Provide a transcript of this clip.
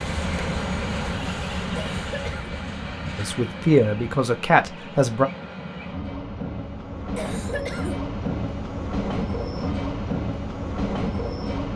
This with fear because a cat has